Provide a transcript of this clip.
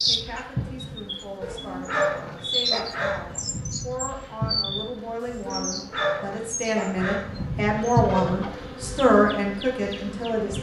Take half a teaspoonful of saving oil, pour on a little boiling water, let it stand a minute, add more water, stir and cook it until it is